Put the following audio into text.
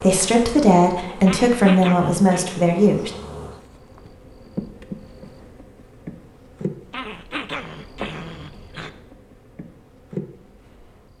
They stripped the dead and took from them what was most for their use.